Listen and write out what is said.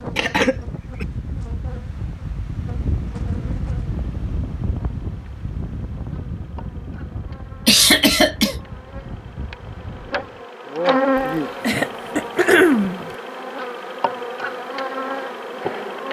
(no speech)